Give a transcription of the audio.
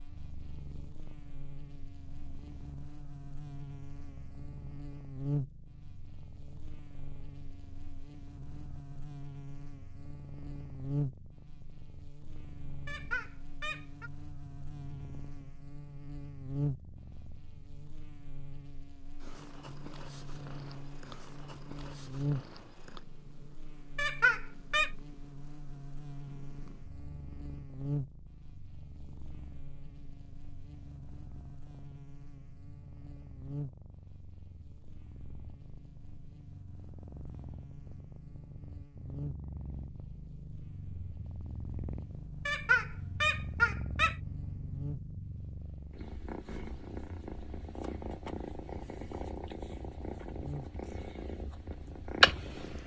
(no speech)